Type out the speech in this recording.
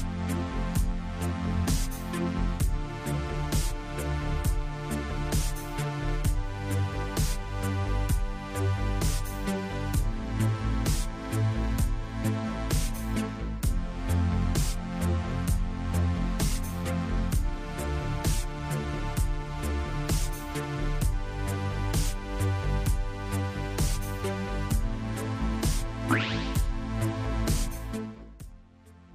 (no speech)